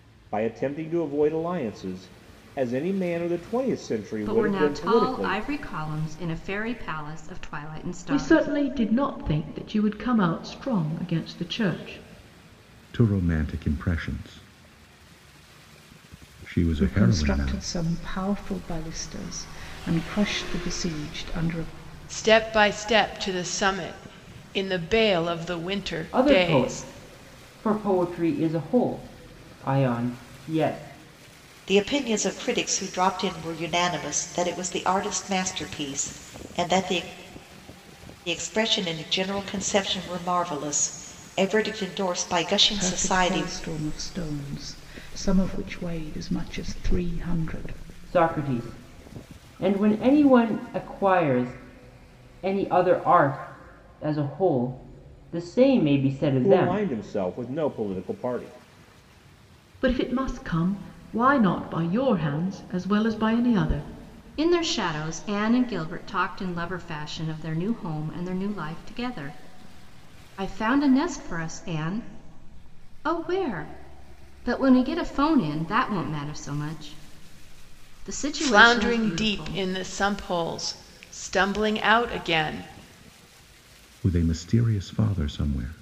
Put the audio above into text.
by attempting to avoid alliances, as any man of the 20th century would have been politically. But we're now tall ivory columns in a fairy palace of twilight and stars. We certainly did not think that you would come out strong against the Church. To romantic impressions. She was a heroine now. We constructed some powerful ballistas and crushed the besieged under a... Step by step to the summit, in the bale of the winter other days. Poets, for poetry is a whole. Ion, yet. The opinions of critics who dropped in were unanimous that it was the artist's masterpiece, and that the expression and general conception were marvelous, a verdict endorsed by gushing society. A storm of stones, some of which weighed as much as 300. Socrates. And when anyone acquires any other art as a whole, the same may be said of them. Who aligned himself with no political party. But if it must come, why not by your hands as well as by any other? In their shadows, Anne and Gilbert talked in lover fashion of their new home and their new life together. I found a nest for us, Anne. Oh, where? But when we get a phone in, that won't matter so much. The situation floundering deep in the sump holes, stumbling out again. With a mysterious father somewhere.